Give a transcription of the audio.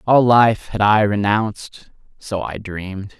All life had I renounced, so I dreamed.